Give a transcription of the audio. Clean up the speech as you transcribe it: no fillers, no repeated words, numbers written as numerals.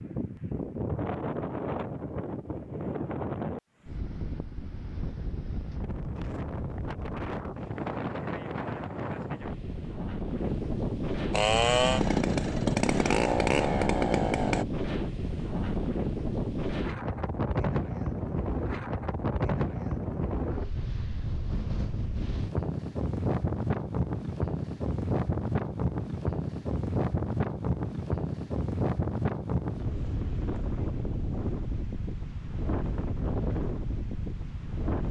(no speech)